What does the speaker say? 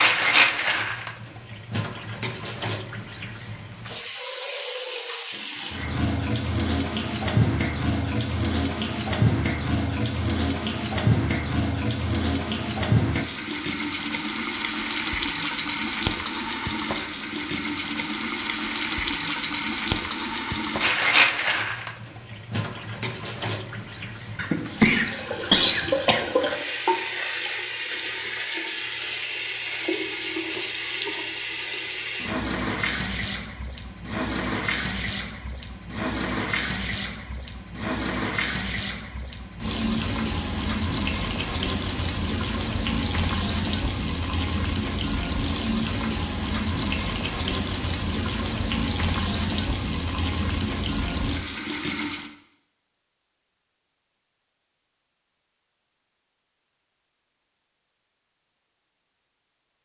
(no speech)